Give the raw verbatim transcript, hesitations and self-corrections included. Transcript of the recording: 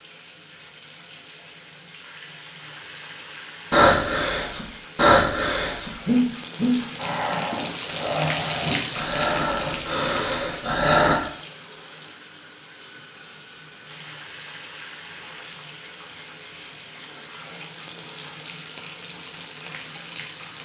(no speech)